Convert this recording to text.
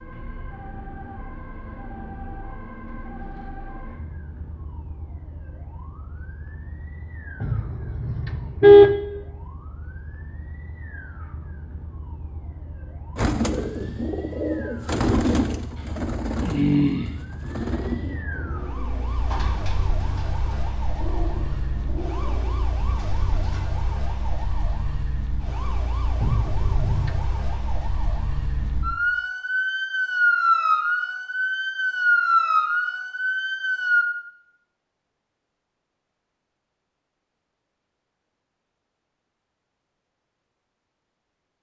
(no speech)